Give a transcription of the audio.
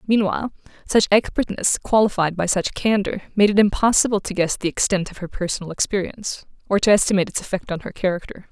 Meanwhile, such expertness, qualified by such candor, made it impossible to guess the extent of her personal experience, or to estimate its effect on her character.